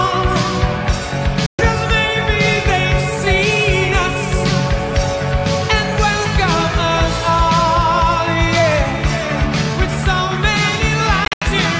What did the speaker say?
(no speech)